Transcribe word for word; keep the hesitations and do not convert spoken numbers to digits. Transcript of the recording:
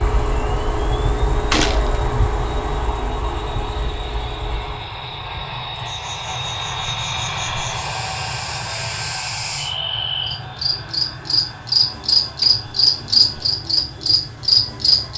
(no speech)